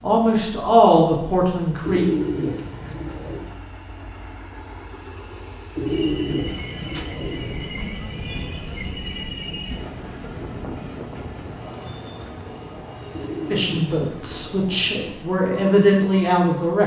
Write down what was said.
almost all the Portland creep. Fishing boats, which were evidently out of the wreck.